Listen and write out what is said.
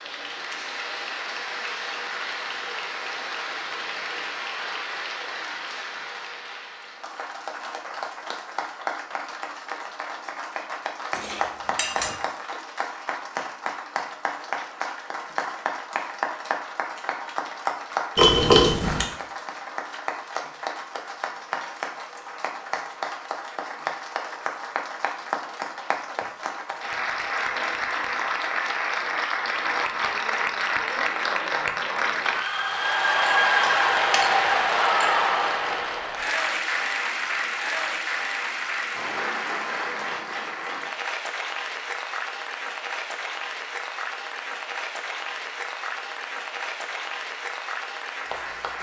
(no speech)